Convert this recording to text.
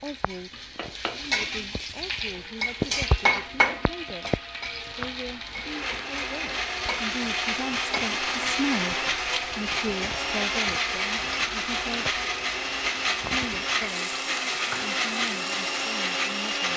Okay, okay, okay, that's suggested. Okay then. So, how it works. Indeed, she once got to smell mature strawberries once, and she said, "Smell it first," and she learned it was strange and lovely.